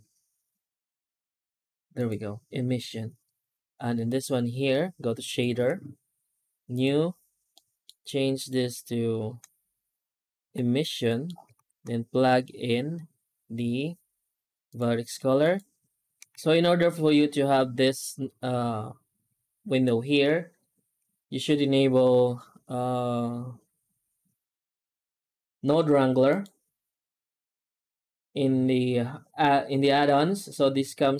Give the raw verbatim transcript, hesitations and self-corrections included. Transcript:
There we go, emission. And in this one here, go to shader, new, change this to emission, then plug in the vertex color. So in order for you to have this uh, window here, you should enable uh, Node Wrangler in the uh, in the add-ons. So this comes